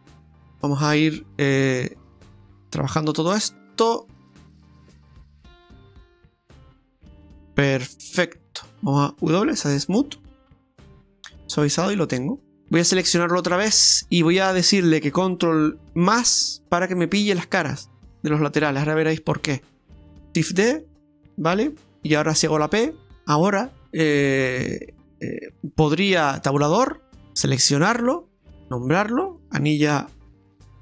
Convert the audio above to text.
Vamos a ir trabajando todo esto. Perfecto. Vamos a W, a Smooth. Suavizado y lo tengo. Voy a seleccionarlo otra vez y voy a decirle que control más para que me pille las caras de los laterales. Ahora veréis por qué. Shift D, ¿vale? Y ahora si hago la P, ahora podría tabulador, seleccionarlo, nombrarlo, anilla